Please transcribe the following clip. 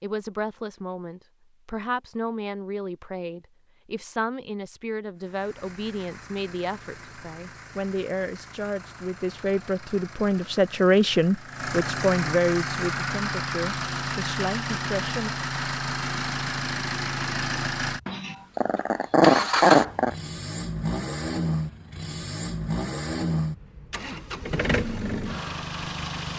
It was a breathless moment. Perhaps no man really prayed. If some in a spirit of devout obedience made the effort to pray. When the air is charged with this vapor to the point of saturation, which point varies with the temperature, the slight depression